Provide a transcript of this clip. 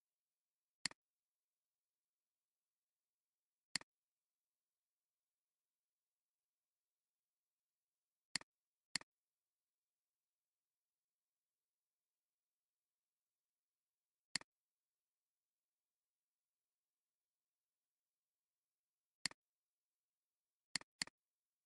(no speech)